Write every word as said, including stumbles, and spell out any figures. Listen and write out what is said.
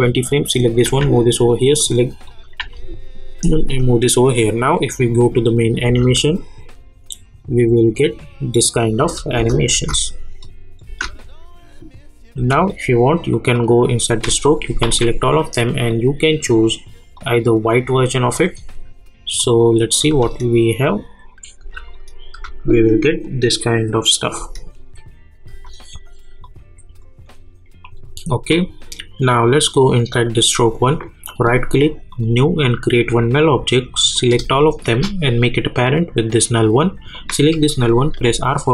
twenty frames, select this one, move this over here, select and move this over here. Now if we go to the main animation, we will get this kind of animations. Now if you want, you can go inside the stroke, you can select all of them and you can choose either white version of it. So let's see what we have. We will get this kind of stuff. Okay, now let's go inside the stroke one, right click, new, and create one null object. Select all of them and make it apparent with this null one. Select this null one, press R for